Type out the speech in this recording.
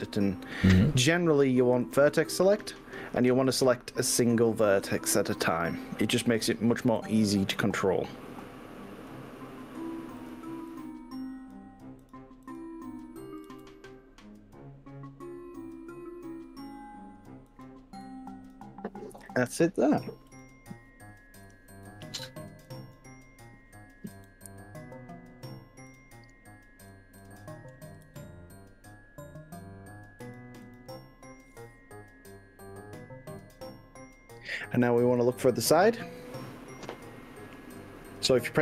it, and generally you want vertex select, and you want to select a single vertex at a time. It just makes it much more easy to control. That's it there. And now we want to look for the side. So if you press